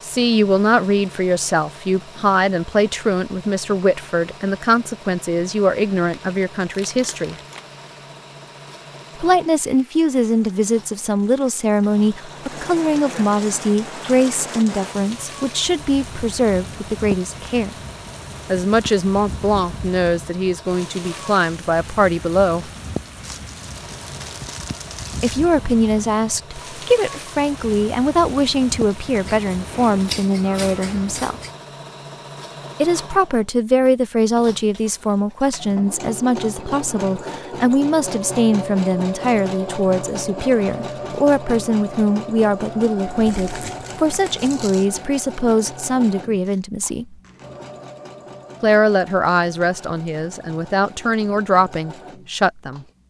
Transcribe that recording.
See, you will not read for yourself. You hide and play truant with Mr. Whitford, and the consequence is you are ignorant of your country's history. Politeness infuses into visits of some little ceremony a coloring of modesty, grace, and deference, which should be preserved with the greatest care. As much as Mont Blanc knows that he is going to be climbed by a party below. If your opinion is asked, give it frankly and without wishing to appear better informed than the narrator himself. It is proper to vary the phraseology of these formal questions as much as possible, and we must abstain from them entirely towards a superior, or a person with whom we are but little acquainted, for such inquiries presuppose some degree of intimacy. Clara let her eyes rest on his, and without turning or dropping, shut them.